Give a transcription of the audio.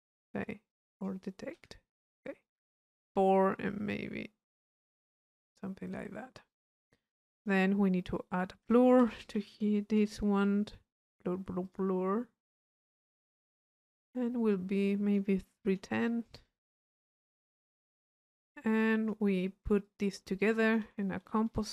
Okay, or detect. Okay, 4 and maybe something like that. Then we need to add a blur to hit this one. Blur. And will be maybe 310. And we put this together in a composite.